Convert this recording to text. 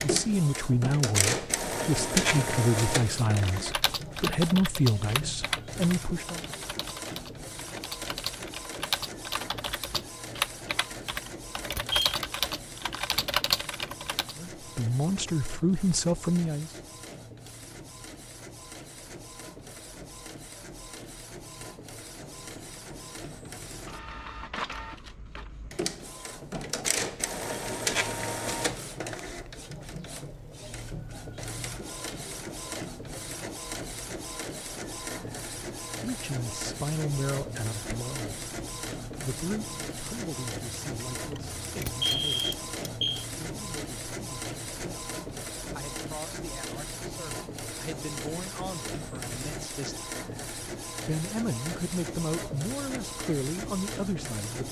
The sea in which we now were was thickly covered with ice islands, but had no field ice, and we pushed on. The monster threw himself from the ice. Reaching the spinal marrow at a blow, the brute tumbled into the sea lifeless and dead. I had crossed the Antarctic Circle. I had been borne onward for an immense distance. Van Emmen could make them out more or less clearly on the other side of the